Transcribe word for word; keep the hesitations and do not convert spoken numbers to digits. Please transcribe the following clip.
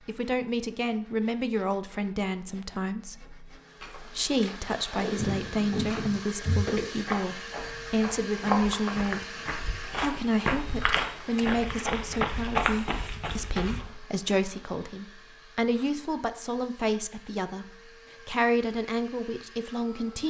If we don't meet again, remember your old friend Dan sometimes." She, touched by his late danger and the wistful look he bore, answered with unusual warmth, "How can I help it, when you make us all so proud of you, Miss Penny," as Jose called him, and a youthful but solemn face at the other, carried at an angle which, if long continued,